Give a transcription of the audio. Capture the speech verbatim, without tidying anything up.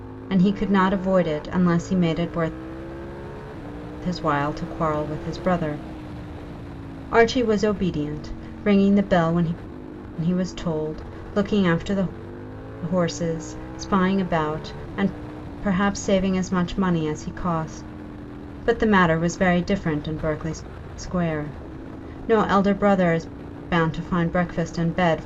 and he could not avoid it unless he made it worth his while to quarrel with his brother. Archie was obedient, ringing the bell when he, when he was told, looking after the horses, spying about, and perhaps saving as much money as he cost. But the matter was very different in Berkeley Square. No elder brother is bound to find breakfast and bed